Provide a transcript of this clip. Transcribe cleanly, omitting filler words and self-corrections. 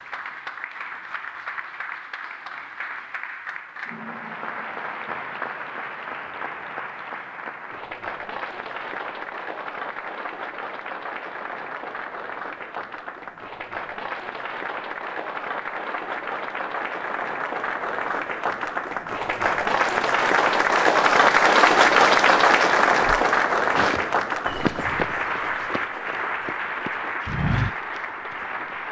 (no speech)